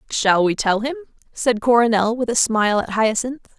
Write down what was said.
"Shall we tell him?" said Coronel with a smile at Hyacinth.